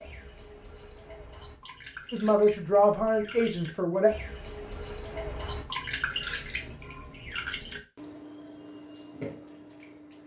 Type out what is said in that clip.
His mother to Dravhar's agent for whatever.